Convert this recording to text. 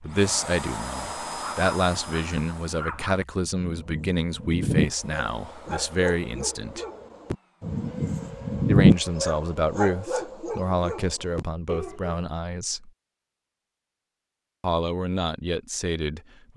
But this I do know. That last vision was of a cataclysm whose beginnings we face now, this very instant. They ranged themselves about Ruth. Norhala kissed her upon both brown eyes. Hala were not yet sated.